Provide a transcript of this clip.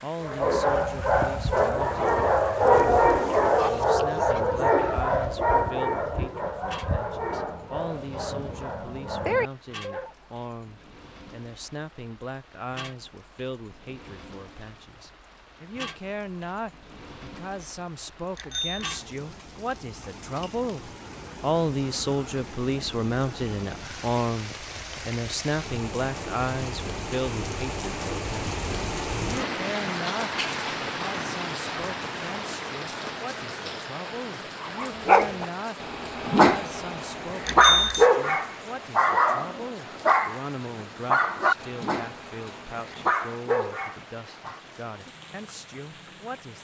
All these soldier boys were looking at her. The snapping black eyes were filled with hatred for the badges. All these soldier police were mounted and armed, and their snapping black eyes were filled with hatred for Apaches. If you care not because some spoke against you, what is the trouble? All these soldier police were mounted and armed, and their snapping black eyes were filled with hatred for Apaches. If you care not because some spoke against you, what is the trouble? If you care not because some spoke against you, what is the trouble? Geronimo dropped the still half-filled pouch of gold into the dust and forgot it. Against you, what is